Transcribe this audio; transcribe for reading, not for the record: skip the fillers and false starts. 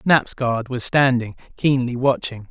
Knapsgaard was standing, keenly watching.